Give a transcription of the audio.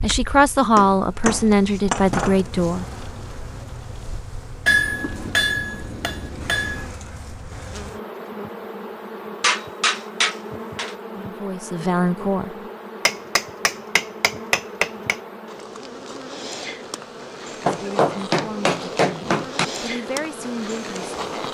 As she crossed the hall, a person entered it by the great door. The voice of Valancourt. Very soon